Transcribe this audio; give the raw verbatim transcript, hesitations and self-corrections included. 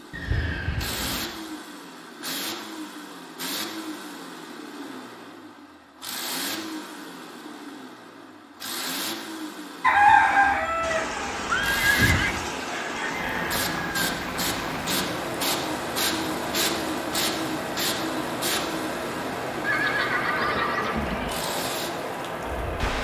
(no speech)